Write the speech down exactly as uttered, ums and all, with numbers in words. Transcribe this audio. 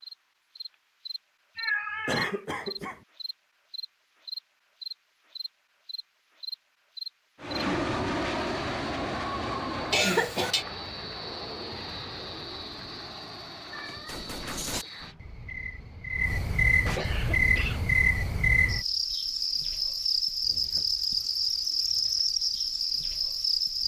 (no speech)